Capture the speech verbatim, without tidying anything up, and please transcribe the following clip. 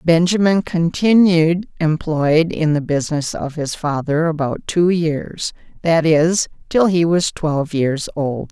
Benjamin continued employed in the business of his father about two years, that is, till he was twelve years old.